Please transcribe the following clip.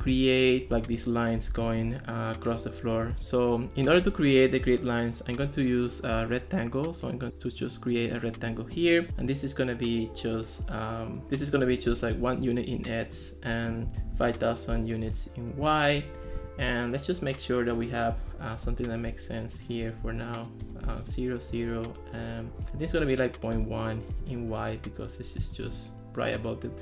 create like these lines going across the floor. So in order to create the grid lines, I'm going to use a rectangle. So I'm going to just create a rectangle here, and this is going to be just like 1 unit in X and 5,000 units in Y. And let's just make sure that we have something that makes sense here for now. 0, 0, and this is going to be like 0.1 in Y because this is just right above